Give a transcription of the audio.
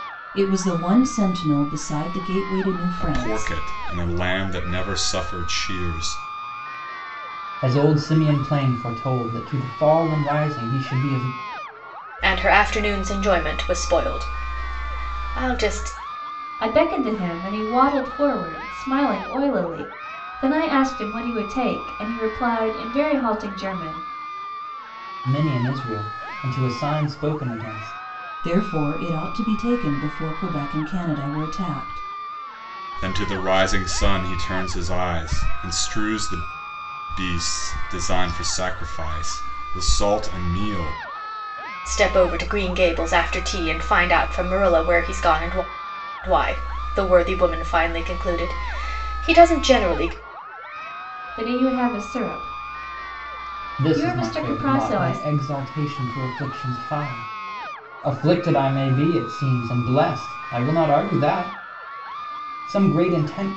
It was the one sentinel beside the gateway to New France. A porket, and a lamb that never suffered shears. As old Simeon Plain foretold that to the fall and rising he should be as... And her afternoon's enjoyment was spoiled. I beckoned to him, and he waddled forward, smiling oilily. Then I asked him what he would take, and he replied in very halting German, "Many in Israel, and to a sign spoken against. Therefore it ought to be taken before Quebec and Canada were attacked." Then to the rising sun he turns his eyes, and strews the beasts designed for sacrifice with salt and meal. Step over to Green Gables after tea and find out from Marilla where he's gone and why, the worthy woman finally concluded. He doesn't generally... But you would have a syrup. This is Mr. Caprasso. My exaltation to afflictions high. Afflicted I may be, it seems, and blessed. I will not argue that. Some great intent